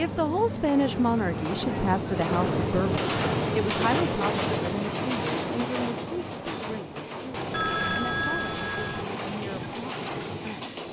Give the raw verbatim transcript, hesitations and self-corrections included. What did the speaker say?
If the whole Spanish monarchy should pass to the House of Bourbon, it was highly probable that in a few years England would cease to be great and free, and that Holland would be a mere province of France.